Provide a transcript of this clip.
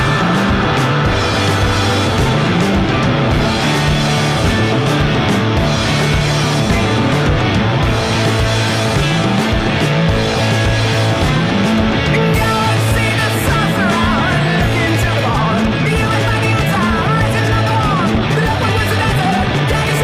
(no speech)